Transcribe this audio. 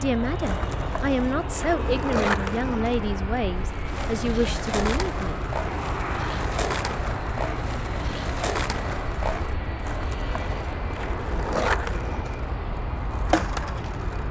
"Dear madam, I am not so ignorant of young ladies' ways as you wish to believe me."